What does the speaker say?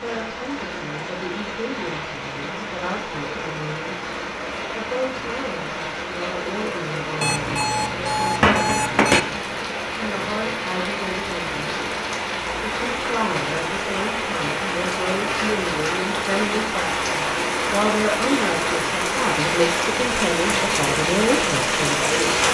While they're unlikely to have, it makes the contenders a part of their interest.